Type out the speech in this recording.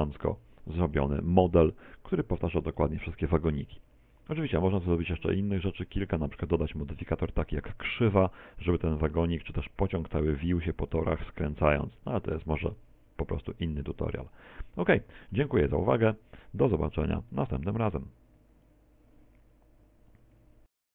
zrobiony model, który powtarza dokładnie wszystkie wagoniki. Oczywiście można zrobić jeszcze innych rzeczy kilka, na przykład dodać modyfikator taki jak krzywa, żeby ten wagonik czy też pociąg cały wił się po torach skręcając, no ale to jest może po prostu inny tutorial. Ok, dziękuję za uwagę, do zobaczenia następnym razem.